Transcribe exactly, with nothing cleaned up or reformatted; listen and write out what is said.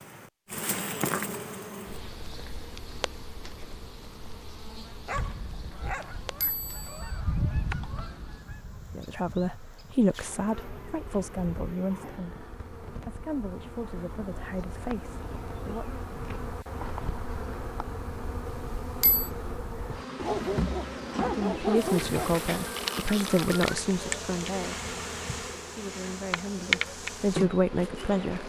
Yeah, the traveller. He looks sad. Frightful scandal, you understand. A scandal which forces a brother to hide his face. What? He listens to your call then. The president would not assume such grand error. He would remain very humbly. Then she would wait like a pleasure.